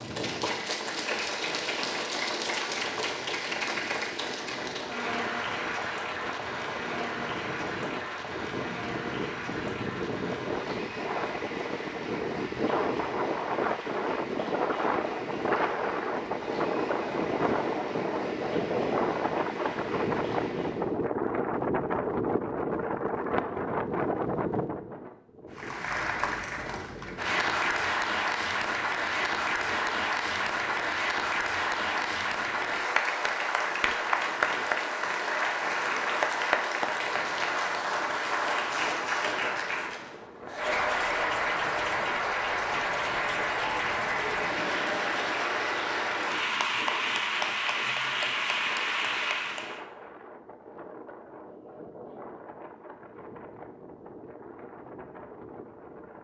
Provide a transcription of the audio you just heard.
(no speech)